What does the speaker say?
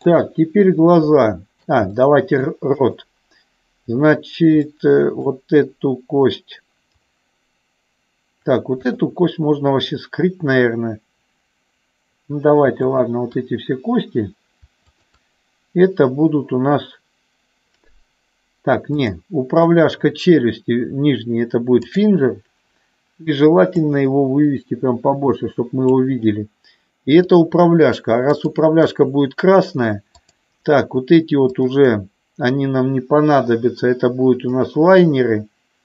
Так, теперь глаза. Давайте рот. Значит, вот эту кость. Так, вот эту кость можно вообще скрыть, наверное. Ну, давайте, ладно, вот эти все кости. Это будут у нас... Так, не, управляшка челюсти нижней, это будет финджер. И желательно его вывести прям побольше, чтобы мы его видели. И это управляшка. А раз управляшка будет красная, так, вот эти вот уже, они нам не понадобятся. Это будут у нас лайнеры.